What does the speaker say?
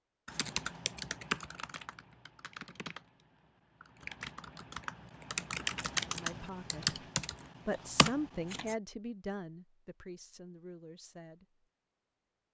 in my pocket. But something had to be done, the priests and the rulers said.